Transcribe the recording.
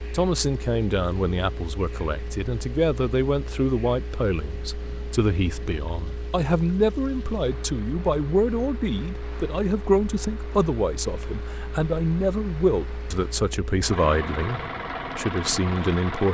Thomasin came down when the apples were collected, and together they went through the white palings to the heath beyond. "I have never implied to you by word or deed that I have grown to think otherwise of him, and I never will." That such a piece of idling should have seemed an important